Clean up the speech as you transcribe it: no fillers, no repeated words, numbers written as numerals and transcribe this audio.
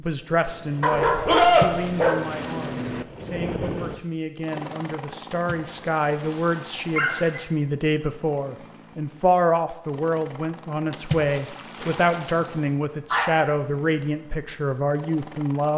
was dressed in white. She leaned on my arm, saying over to me again under the starry sky the words she had said to me the day before, and far off the world went on its way, without darkening with its shadow the radiant picture of our youth and love.